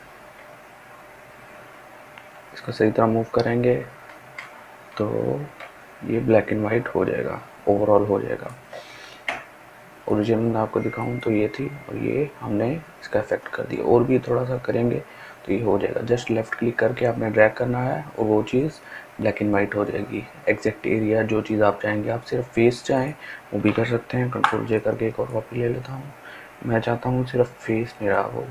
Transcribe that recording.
इसको सही तरह मूव करेंगे तो ये ब्लैक एंड वाइट हो जाएगा, ओवरऑल हो जाएगा। ओरिजिनल में आपको दिखाऊं तो ये थी और ये हमने इसका इफेक्ट कर दिया। और भी थोड़ा सा करेंगे तो ये हो जाएगा। जस्ट लेफ़्ट क्लिक करके आपने ड्रैग करना है और वो चीज़ ब्लैक एंड वाइट हो जाएगी। एग्जैक्ट एरिया जो चीज़ आप चाहेंगे, आप सिर्फ फेस चाहें वो भी कर सकते हैं। कंट्रोल जे करके एक और कॉपी ले लेता हूँ। मैं चाहता हूँ सिर्फ फेस मेरा हो।